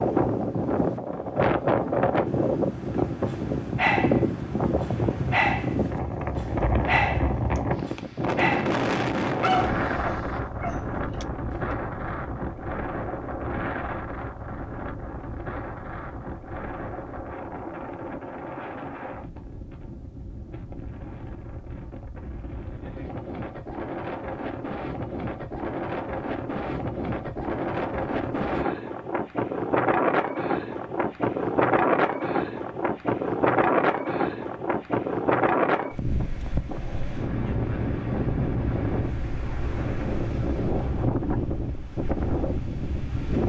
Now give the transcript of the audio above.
(no speech)